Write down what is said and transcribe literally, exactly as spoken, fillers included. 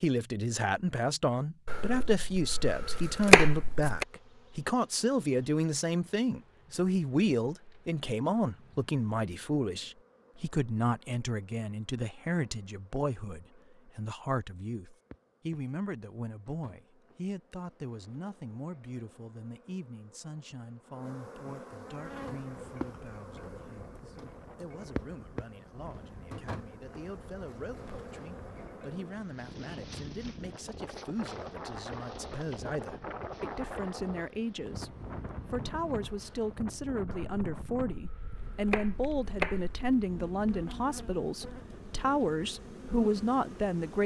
He lifted his hat and passed on, but after a few steps, he turned and looked back. He caught Sylvia doing the same thing, so he wheeled and came on, looking mighty foolish. He could not enter again into the heritage of boyhood and the heart of youth. He remembered that when a boy, he had thought there was nothing more beautiful than the evening sunshine falling athwart the dark green fir boughs on the hills. There was a rumor running at large in the academy that the old fellow wrote poetry, but he ran the mathematics and didn't make such a foozle of it as you might suppose either. A difference in their ages, for Towers was still considerably under forty, and when Bold had been attending the London hospitals, Towers, who was not then the great